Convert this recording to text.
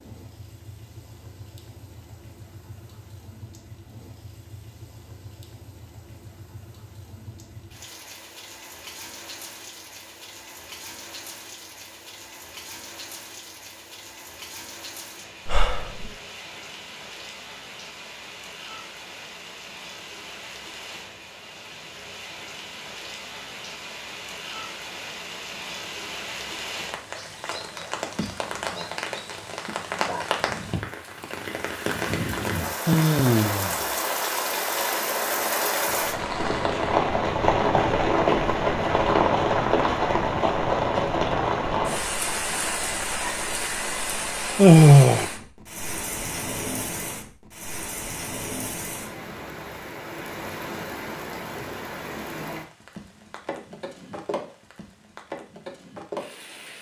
(no speech)